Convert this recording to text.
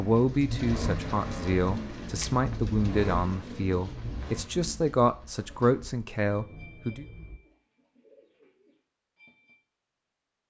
Woe be to such hot zeal to smite the wounded on the field. It's just they got such groats and kale who do